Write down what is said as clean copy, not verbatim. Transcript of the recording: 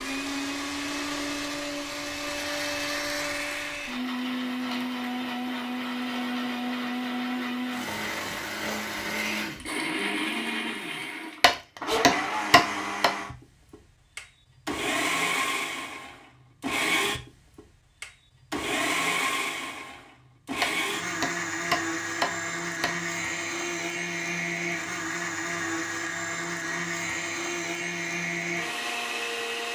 (no speech)